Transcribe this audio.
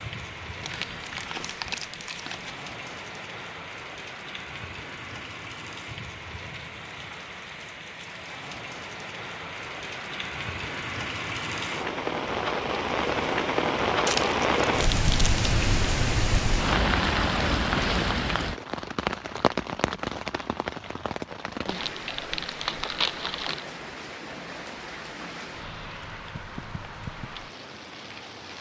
(no speech)